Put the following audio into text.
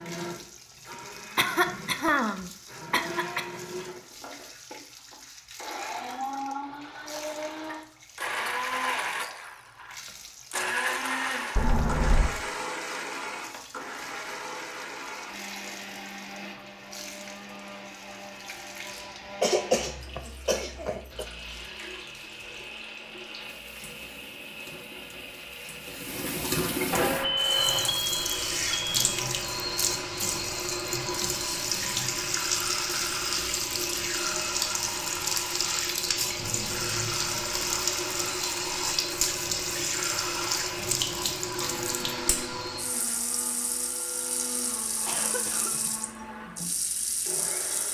(no speech)